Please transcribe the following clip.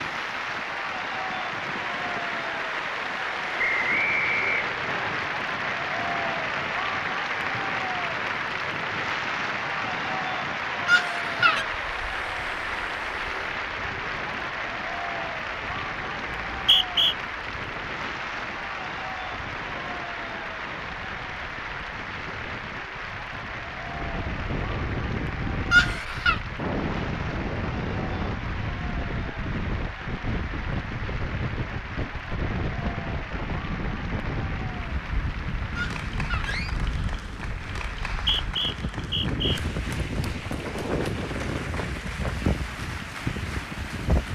(no speech)